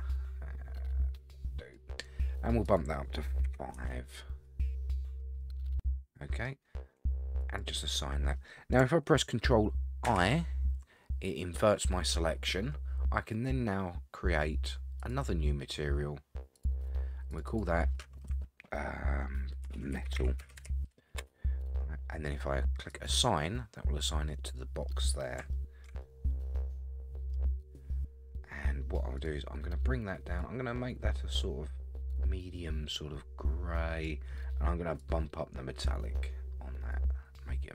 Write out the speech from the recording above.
And we'll bump that up to 5. Okay. And just assign that. Now if I press Control I, it inverts my selection. I can then now create another new material. We call that metal. And then if I click assign, that will assign it to the box there. And what I'll do is I'm going to bring that down. I'm going to make that a sort of medium sort of grey, and I'm going to bump up the metallic on that, make it